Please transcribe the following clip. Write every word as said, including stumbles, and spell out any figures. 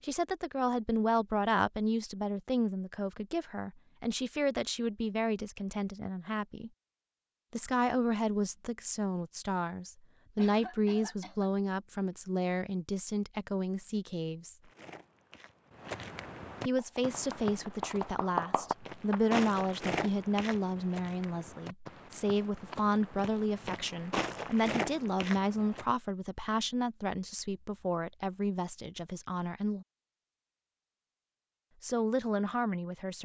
She said that the girl had been well brought up and used to better things than the Cove could give her, and she feared that she would be very discontented and unhappy. The sky overhead was thick sown with stars. The night breeze was blowing up from its lair in distant, echoing sea caves. He was face to face with the truth at last, the bitter knowledge that he had never loved Marian Lesley, save with a fond brotherly affection, and that he did love Magdalen Crawford with a passion that threatened to sweep before it every vestige of his honor and so little in harmony with her